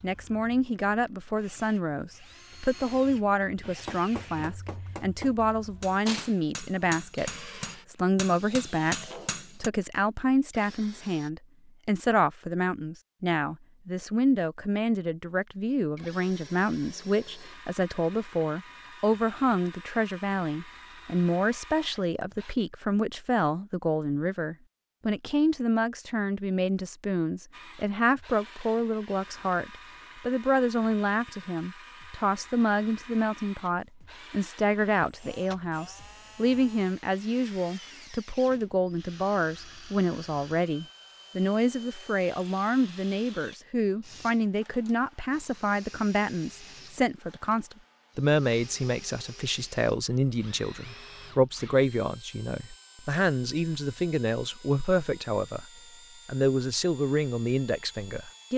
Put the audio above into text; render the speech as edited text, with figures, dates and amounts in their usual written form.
Next morning he got up before the sun rose, put the holy water into a strong flask, and 2 bottles of wine and some meat in a basket, slung them over his back, took his alpine staff in his hand, and set off for the mountains. Now, this window commanded a direct view of the range of mountains which, as I told before, overhung the Treasure Valley, and more especially of the peak from which fell the Golden River. When it came to the mug's turn to be made into spoons, it half broke poor little Gluck's heart, but the brothers only laughed at him, tossed the mug into the melting pot, and staggered out to the alehouse, leaving him, as usual, to pour the gold into bars when it was all ready. The noise of the fray alarmed the neighbors, who, finding they could not pacify the combatants, sent for the constable. The mermaids he makes out of fishes' tails and Indian children, robs the graveyards, you know. The hands, even to the fingernails, were perfect, however, and there was a silver ring on the index finger.